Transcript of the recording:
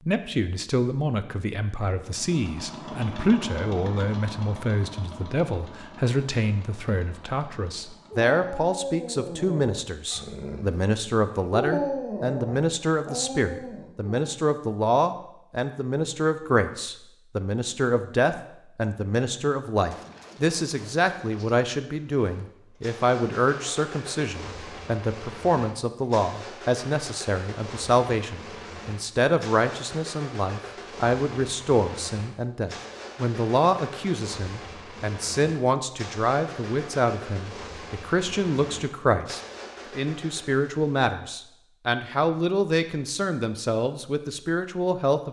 Neptune is still the monarch of the Empire of the Seas, and Pluto, although metamorphosed into the devil, has retained the throne of Tartarus. There, Paul speaks of two ministers, the minister of the letter and the minister of the Spirit, the minister of the law and the minister of grace, the minister of death and the minister of life. This is exactly what I should be doing if I would urge circumcision and the performance of the law as necessary unto salvation. Instead of righteousness and life, I would restore sin and death. When the law accuses him, and sin wants to drive the wits out of him, the Christian looks to Christ, into spiritual matters, and how little they concern themselves with the spiritual health of